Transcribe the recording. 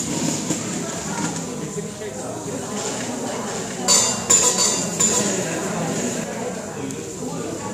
(no speech)